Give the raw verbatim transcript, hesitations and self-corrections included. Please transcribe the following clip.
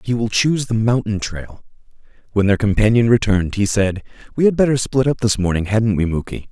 he will choose the mountain trail. When their companion returned, he said, "We had better split up this morning, hadn't we, Mookie?"